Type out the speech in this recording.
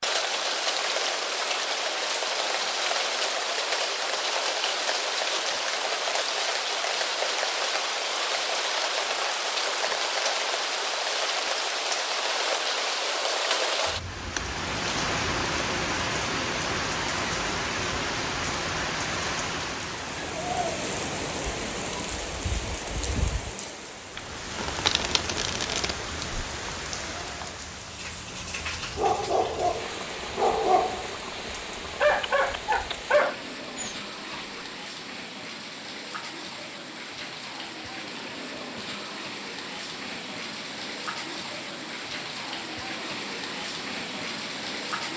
(no speech)